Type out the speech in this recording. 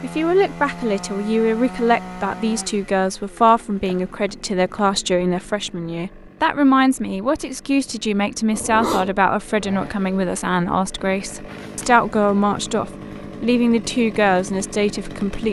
If you will look back a little, you will recollect that these two girls were far from being a credit to their class during their freshman year. That reminds me, what excuse did you make to Miss Southard about Elfreda not coming with us, Anne? Asked Grace. The stout girl marched off, leaving the two girls in a state of complete